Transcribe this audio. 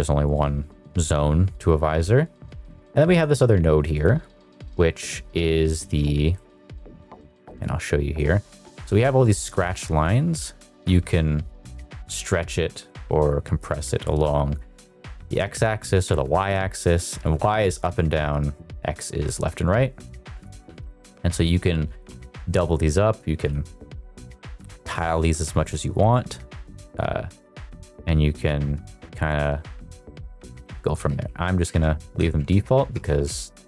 There's only one zone to a visor. And then we have this other node here, which is and I'll show you here. So we have all these scratched lines. You can stretch it or compress it along the x-axis or the y-axis, and y is up and down, x is left and right. And so you can double these up, you can tile these as much as you want, and you can kind of go from there. I'm just gonna leave them default because